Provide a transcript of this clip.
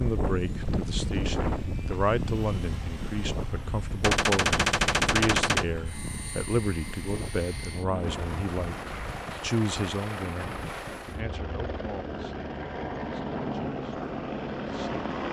The break to the station, the ride to London increased with comfortable clothing, free as the air, at liberty to go to bed and rise when he liked, to choose his own dinner, to answer no calls,